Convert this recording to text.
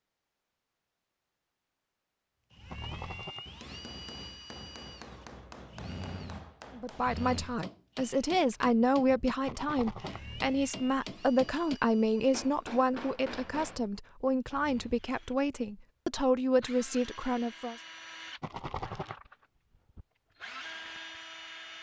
But bite my tongue. As it is, I know we're behind time, and the Count, I mean, is not one who is accustomed or inclined to be kept waiting. I told you were to receive the crown of frost.